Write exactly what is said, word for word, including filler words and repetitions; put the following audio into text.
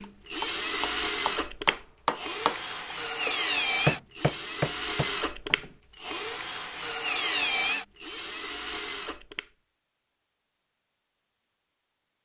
(no speech)